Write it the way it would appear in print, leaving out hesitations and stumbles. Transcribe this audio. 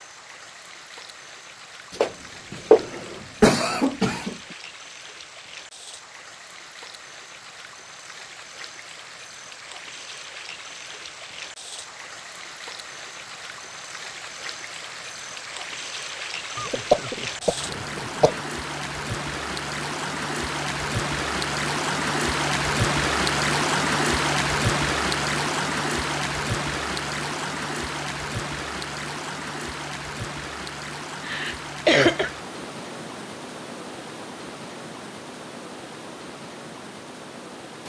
(no speech)